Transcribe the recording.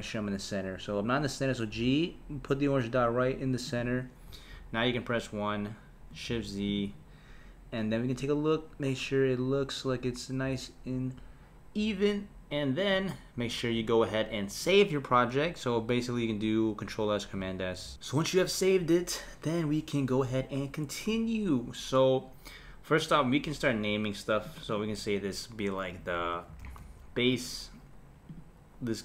show them in the center. So I'm not in the center, so G, put the orange dot right in the center. Now you can press 1, Shift Z, and then we can take a look, make sure it looks like it's nice and even, and then make sure you go ahead and save your project. So basically you can do Control S, Command S. So once you have saved it, then we can go ahead and continue. So first off, we can start naming stuff. So we can say this be like the base, this